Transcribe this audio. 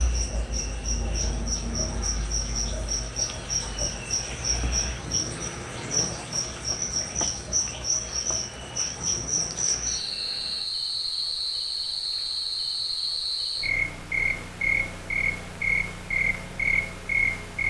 (no speech)